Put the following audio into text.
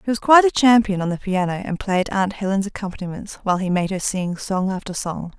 He was quite a champion on the piano and played Aunt Helen's accompaniments while he made her sing song after song.